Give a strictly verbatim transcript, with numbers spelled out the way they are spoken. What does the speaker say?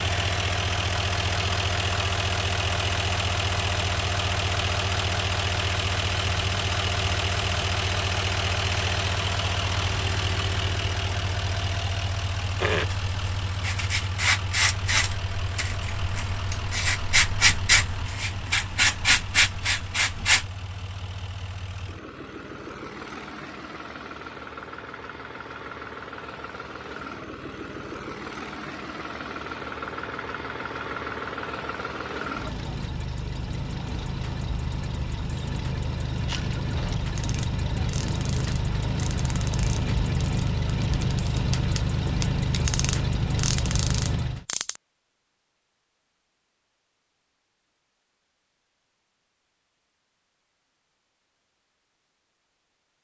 (no speech)